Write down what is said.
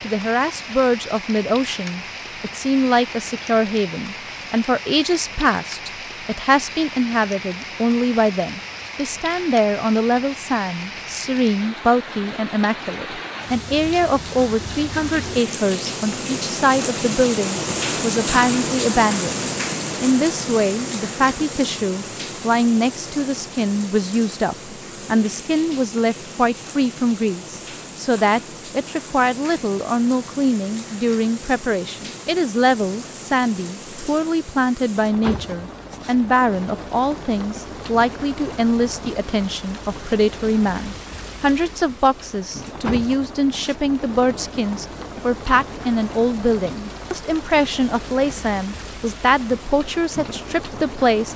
To the harassed birds of mid-ocean, it seemed like a secure haven, and for ages past it has been inhabited only by them. They stand there on the level sand, serene, bulky, and immaculate. An area of over 300 acres on each side of the building was apparently abandoned. In this way, the fatty tissue lying next to the skin was used up, and the skin was left quite free from grease, so that it required little or no cleaning during preparation. It is level, sandy, poorly planted by nature, and barren of all things likely to enlist the attention of predatory man. Hundreds of boxes, to be used in shipping the bird skins, were packed in an old building. The first impression of Laysan was that the poachers had stripped the place